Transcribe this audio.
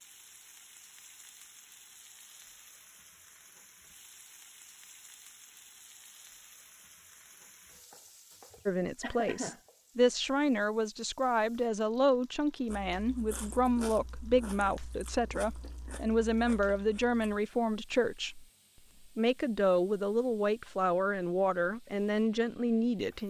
In its place. This Shriner was described as a low, chunky man with grum look, big mouth, etc., and was a member of the German Reformed Church. Make a dough with a little white flour and water, and then gently knead it